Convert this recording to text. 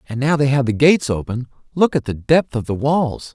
And now they have the gates open. Look at the depth of the walls.